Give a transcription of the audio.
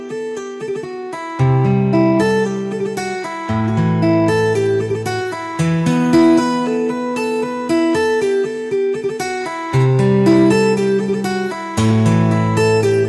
(no speech)